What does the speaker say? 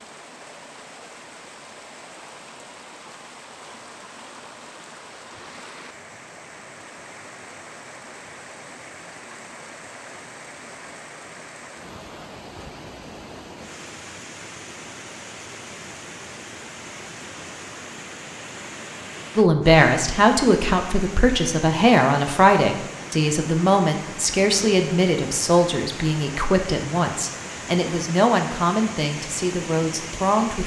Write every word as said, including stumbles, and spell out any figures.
Embarrassed how to account for the purchase of a hare on a Friday. Days of the moment scarcely admitted of soldiers being equipped at once, and it was no uncommon thing to see the roads thronged with